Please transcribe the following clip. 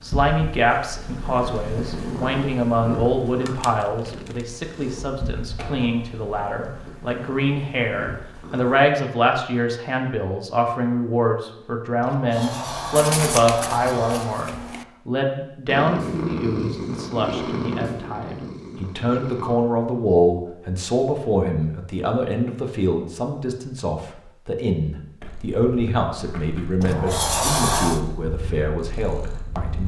Slimy gaps in causeways, winding among old wooden piles with a sickly substance clinging to the latter, like green hair, and the rags of last year's handbills offering rewards for drowned men fluttering above high water mark, led down through the ooze and slush to the ebb tide. He turned the corner of the wall and saw before him, at the other end of the field, some distance off, the inn, the only house, it may be remembered, in the field where the fair was held.